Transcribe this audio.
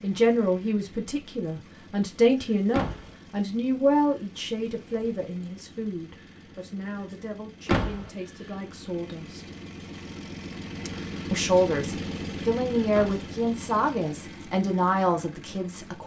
In general he was particular and dainty enough, and knew well each shade of flavour in his food. But now the deviled chicken tasted like sawdust. Her shoulders, filling the air with fiançagas and denials of the kid's